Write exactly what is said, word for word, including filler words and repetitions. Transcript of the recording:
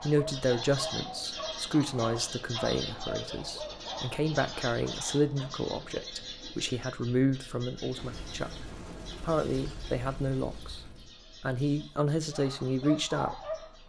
He noted their adjustments, scrutinised the conveying apparatus, and came back carrying a cylindrical object which he had removed from an automatic chuck. Apparently they had no locks, and he unhesitatingly reached out,